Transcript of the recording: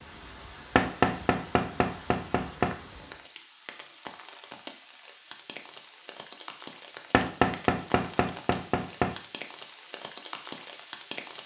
(no speech)